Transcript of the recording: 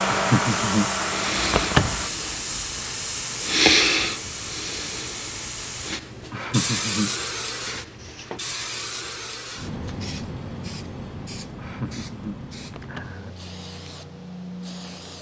(no speech)